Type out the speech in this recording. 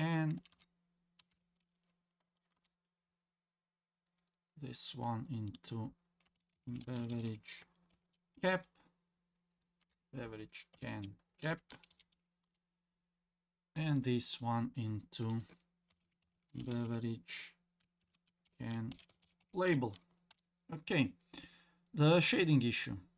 and this one into beverage cap, beverage can cap, and this one into beverage can label. Okay, the shading issue.